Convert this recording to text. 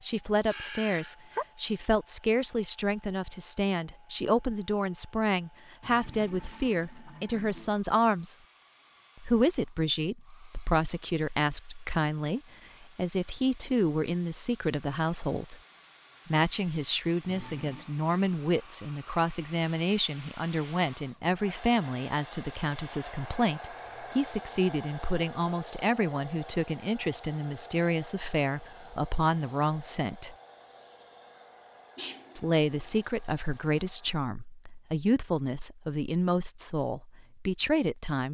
She fled upstairs. She felt scarcely strength enough to stand. She opened the door and sprang, half dead with fear, into her son's arms. "Who is it, Brigitte?" the prosecutor asked kindly, as if he too were in the secret of the household. Matching his shrewdness against Norman wits in the cross-examination he underwent in every family as to the Countess's complaint, he succeeded in putting almost everyone who took an interest in the mysterious affair upon the wrong scent. Lay the secret of her greatest charm, a youthfulness of the inmost soul, betrayed at times